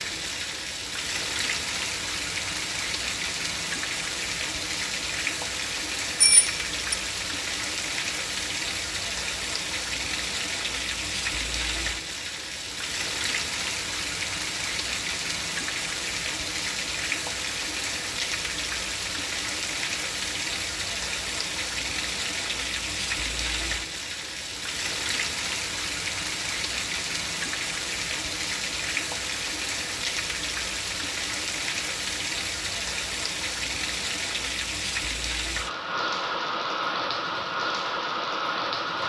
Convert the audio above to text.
(no speech)